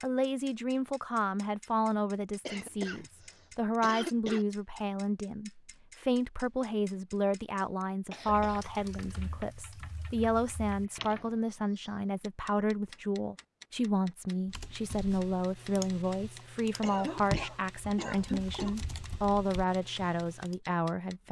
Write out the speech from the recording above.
A lazy, dreamful calm had fallen over the distant seas. The horizon blues were pale and dim. Faint purple hazes blurred the outlines of far-off headlands and cliffs. The yellow sand sparkled in the sunshine as if powdered with jewel. "She wants me," she said in a low, thrilling voice, free from all harsh accent or intonation. All the routed shadows of the hour had